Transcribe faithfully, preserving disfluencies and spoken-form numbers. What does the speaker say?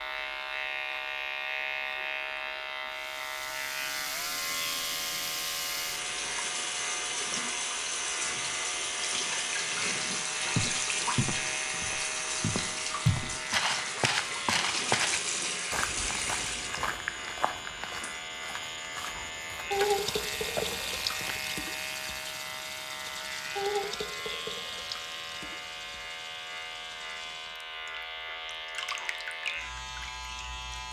(no speech)